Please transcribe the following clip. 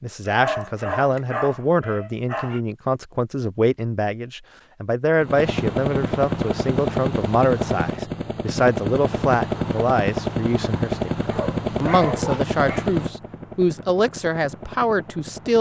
Mrs. Ashe and Cousin Helen had both warned her of the inconvenient consequences of weight in baggage, and by their advice she had limited herself to a single trunk of moderate size, besides a little flat valise for use in her stateroom. Monks of the Chartreuse, whose elixir has power to still